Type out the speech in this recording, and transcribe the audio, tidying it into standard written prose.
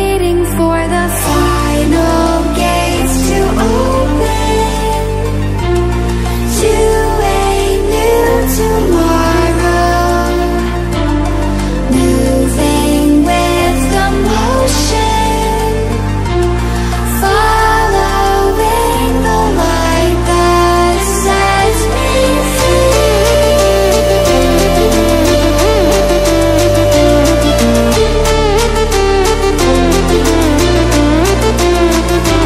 Waiting for the final gates to open to a new tomorrow, moving with the motion, following the light that sets me